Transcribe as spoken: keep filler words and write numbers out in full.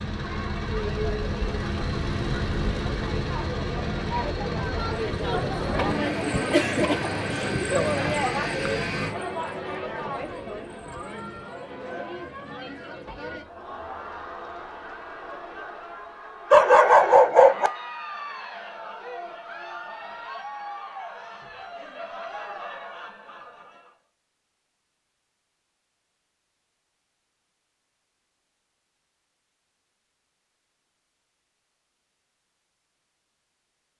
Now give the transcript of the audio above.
(no speech)